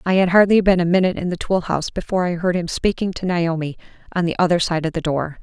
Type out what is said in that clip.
I had hardly been a minute in the tool house before I heard him speaking to Naomi on the other side of the door.